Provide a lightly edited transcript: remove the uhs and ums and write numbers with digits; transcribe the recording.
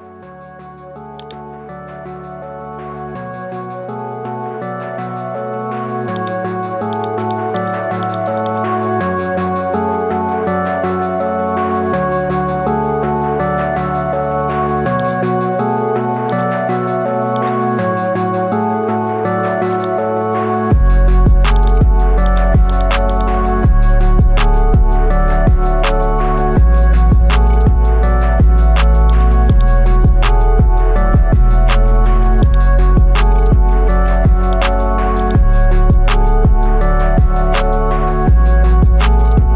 (no speech)